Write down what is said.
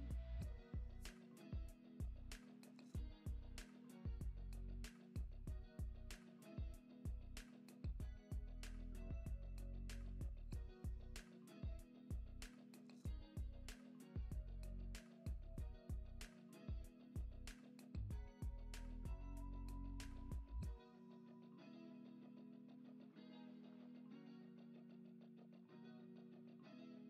(no speech)